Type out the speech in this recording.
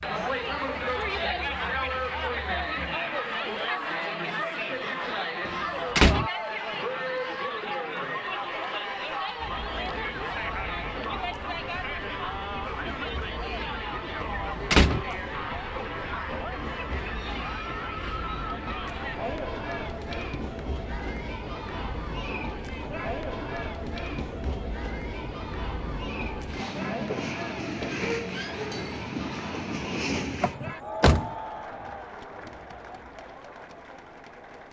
(no speech)